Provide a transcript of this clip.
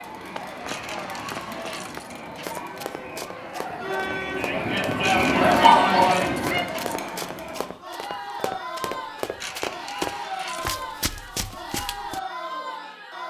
(no speech)